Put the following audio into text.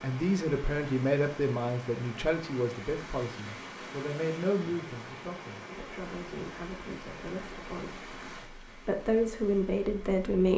and these had apparently made up their minds that neutrality was the best policy, for they made no movement to stop them. The troubles in other parts of Palestine, but those who invaded their domain